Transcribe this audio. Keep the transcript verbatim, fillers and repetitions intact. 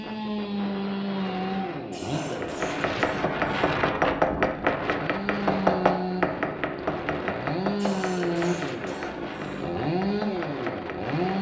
(no speech)